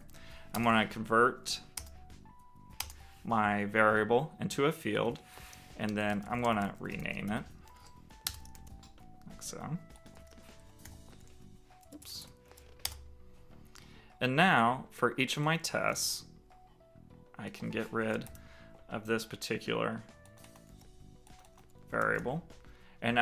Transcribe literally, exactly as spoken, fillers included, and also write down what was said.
I'm going to convert my variable into a field, and then I'm going to rename it like so. Oops. And now for each of my tests, I can get rid of this particular variable.